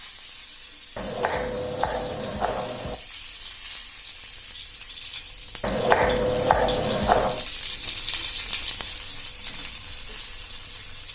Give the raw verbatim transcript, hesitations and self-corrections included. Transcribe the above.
(no speech)